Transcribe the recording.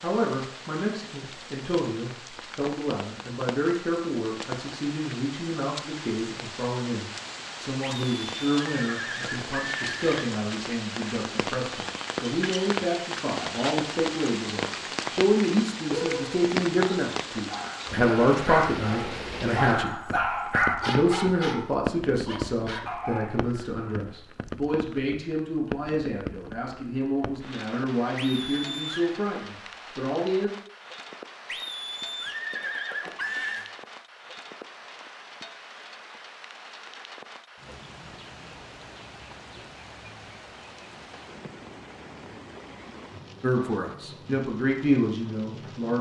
However, my Mexican, Antonio, held the ladder, and by very careful work, I succeeded in reaching the mouth of the cave and crawling in. Someone who was a sure winner could punch the stuffing out of his hands with Dustin Preston. So he only captured 5, all with fake labels on, showing that each species was taken in different altitudes. I had a large pocket knife and a hatchet. And no sooner had the thought suggested itself than I commenced to undress. The boys begged him to apply his antidote, asking him what was the matter and why he appeared to be so frightened. But all the answers... Verb for us. Up a great deal, as you know. Large